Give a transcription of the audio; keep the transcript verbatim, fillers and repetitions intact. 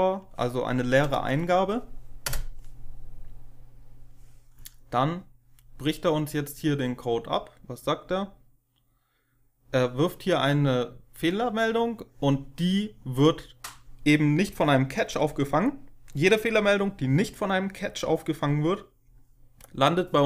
also eine leere Eingabe. Dann bricht er uns jetzt hier den Code ab. Was sagt er? Er wirft hier eine Fehlermeldung und die wird eben nicht von einem Catch aufgefangen. Jede Fehlermeldung, die nicht von einem Catch aufgefangen wird, landet bei